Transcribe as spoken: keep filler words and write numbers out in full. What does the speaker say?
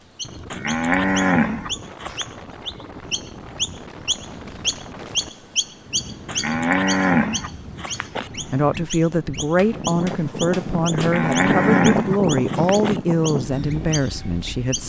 And ought to feel that the great honor conferred upon her had covered with glory all the ills and embarrassments she had